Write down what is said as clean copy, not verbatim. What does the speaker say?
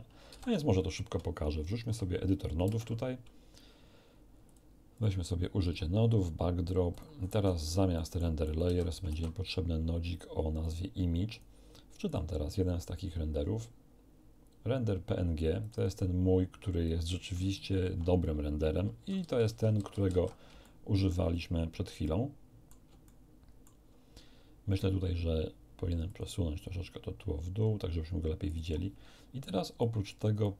A więc może to szybko pokażę. Wrzućmy sobie edytor nodów tutaj. Weźmy sobie użycie nodów, backdrop. Teraz zamiast render layers będzie mi potrzebny nodzik o nazwie image. Wczytam teraz jeden z takich renderów. Render PNG to jest ten mój, który jest rzeczywiście dobrym renderem i to jest ten, którego używaliśmy przed chwilą. Myślę tutaj, że powinienem przesunąć troszeczkę to tło w dół, tak żebyśmy go lepiej widzieli. I teraz oprócz tego